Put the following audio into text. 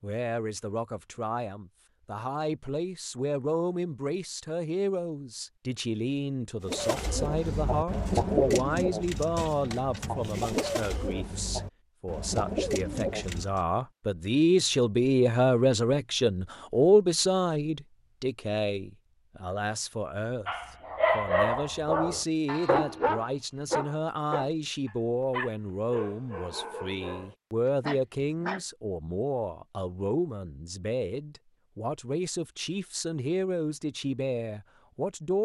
Where is the Rock of Triumph, the high place where Rome embraced her heroes? Did she lean to the soft side of the heart, or wisely bar love from amongst her griefs? For such the affections are, but these shall be her resurrection, all beside decay. Alas for earth, for never shall we see that brightness in her eyes she bore when Rome was free. Worthier kings, or more, a Roman's bed? What race of chiefs and heroes did she bear? What